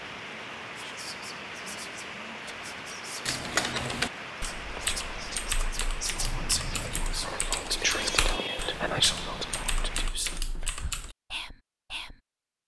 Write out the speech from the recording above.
And I shall not allow you to do so.